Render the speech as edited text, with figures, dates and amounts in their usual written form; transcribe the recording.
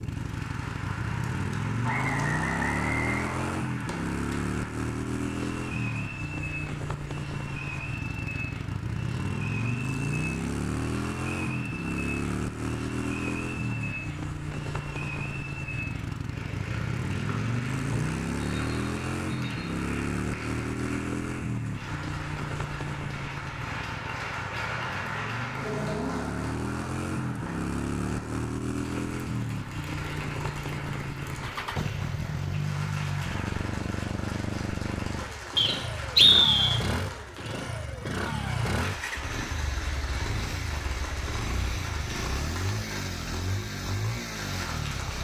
(no speech)